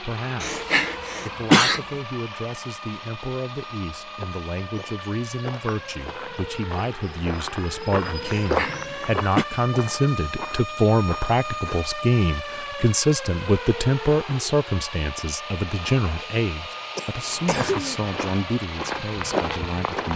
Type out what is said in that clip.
Perhaps. The philosopher who addresses the Emperor of the East in the language of reason and virtue, which he might have used to a Spartan king, had not condescended to form a practicable scheme consistent with the temper and circumstances of a degenerate age. But as soon as he saw John Beetle's face by the light of the